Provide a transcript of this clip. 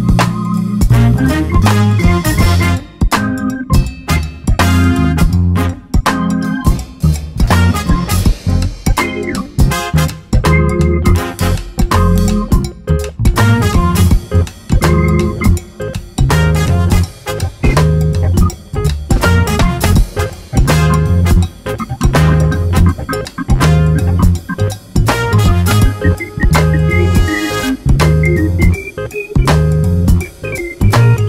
(no speech)